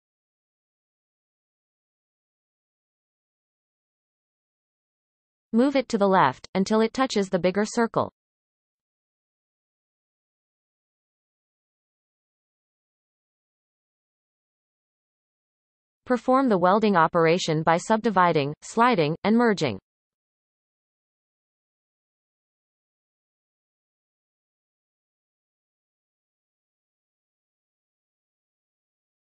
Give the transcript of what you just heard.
Move it to the left, until it touches the bigger circle. Perform the welding operation by subdividing, sliding, and merging.